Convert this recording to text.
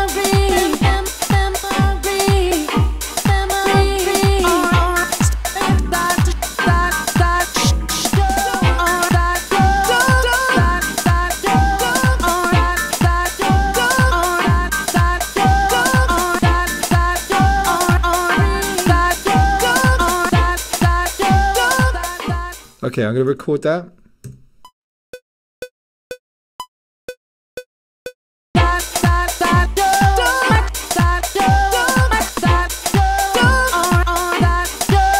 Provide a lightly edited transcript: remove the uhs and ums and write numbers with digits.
Okay, I'm going to record that.